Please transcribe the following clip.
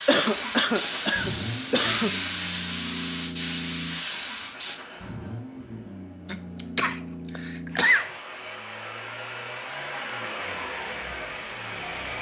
(no speech)